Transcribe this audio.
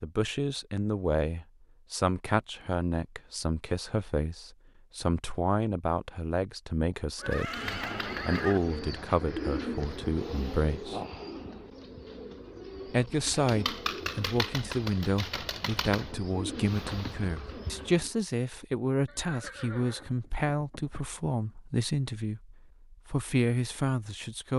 The bushes in the way, some catch her neck, some kiss her face, some twine about her legs to make her stay, and all did covet her for to embrace. Edgar sighed, and walking to the window, looked out towards Gimmerton Kirk. It's just as if it were a task he was compelled to perform, this interview, for fear his father should scold